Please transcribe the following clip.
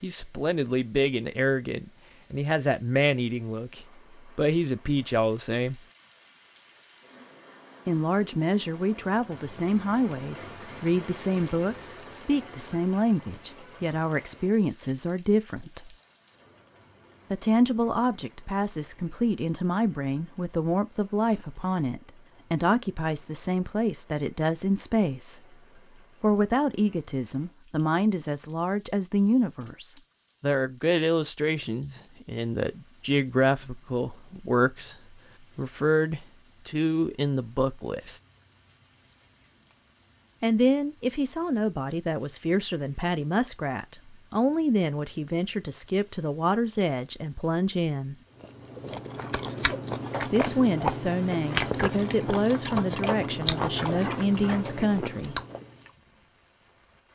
He's splendidly big and arrogant, and he has that man-eating look. But he's a peach all the same. In large measure, we travel the same highways, read the same books, speak the same language, yet our experiences are different. A tangible object passes complete into my brain with the warmth of life upon it, and occupies the same place that it does in space. For without egotism, the mind is as large as the universe. There are good illustrations in the geographical works referred to in the book list. And then, if he saw nobody that was fiercer than Paddy Muskrat, only then would he venture to skip to the water's edge and plunge in. This wind is so named because it blows from the direction of the Chinook Indians' country.